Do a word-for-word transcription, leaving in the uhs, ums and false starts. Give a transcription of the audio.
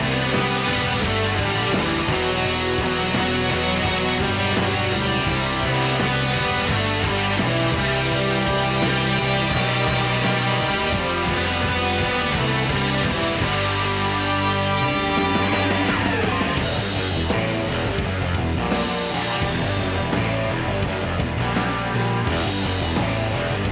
(no speech)